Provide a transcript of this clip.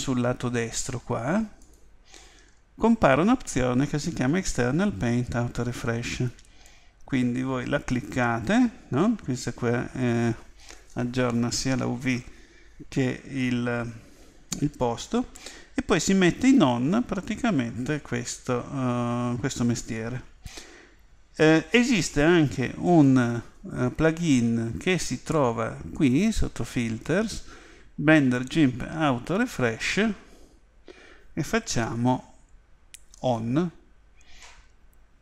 sul lato destro qua, compare un'opzione che si chiama External Paint Auto Refresh. Quindi voi la cliccate, no? Questa qua aggiorna sia la UV che il posto, e poi si mette in on praticamente questo mestiere. Esiste anche un plugin che si trova qui sotto Filters, Blender GIMP Auto Refresh, e facciamo on.